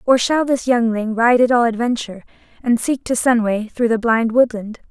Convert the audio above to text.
Or shall this youngling ride at all adventure, and seek to Sunway through the blind woodland?